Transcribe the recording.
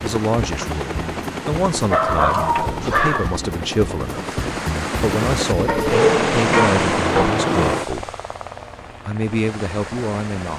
was a largish room, and once on a time, the paper must have been cheerful enough. But when I saw it, the paper and everything was dreadful. I may be able to help you or I may not.